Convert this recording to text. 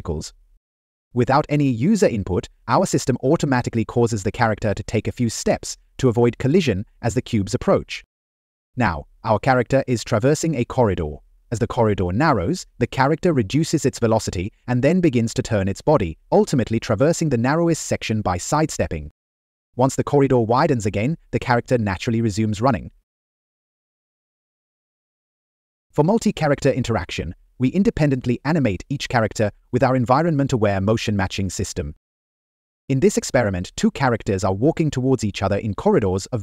cycles. Without any user input, our system automatically causes the character to take a few steps to avoid collision as the cubes approach. Now, our character is traversing a corridor. As the corridor narrows, the character reduces its velocity and then begins to turn its body, ultimately traversing the narrowest section by sidestepping. Once the corridor widens again, the character naturally resumes running. For multi-character interaction, we independently animate each character with our environment-aware motion matching system. In this experiment, two characters are walking towards each other in corridors of